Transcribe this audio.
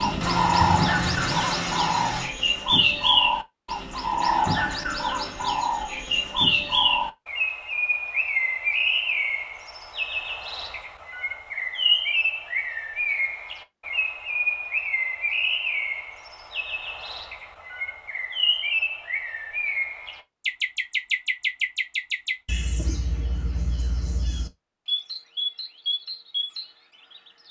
(no speech)